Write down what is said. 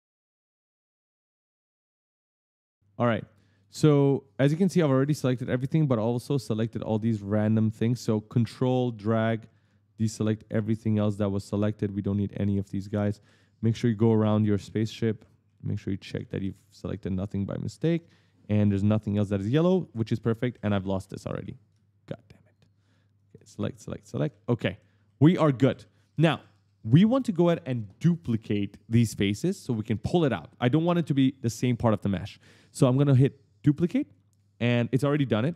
All right. So as you can see, I've already selected everything, but also selected all these random things. So control, drag, deselect everything else that was selected. We don't need any of these guys. Make sure you go around your spaceship. Make sure you check that you've selected nothing by mistake. And there's nothing else that is yellow, which is perfect. And I've lost this already. God damn it. Okay, select, select, select. Okay, we are good. Now, we want to go ahead and duplicate these faces so we can pull it out. I don't want it to be the same part of the mesh. So I'm going to hit duplicate, and it's already done it.